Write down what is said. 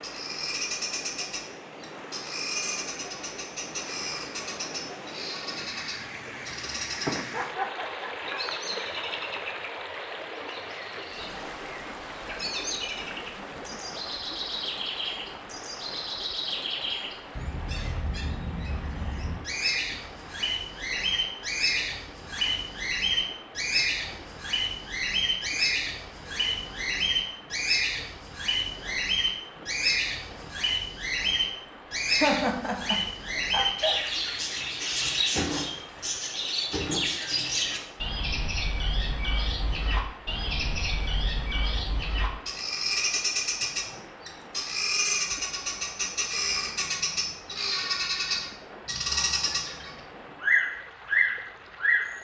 (no speech)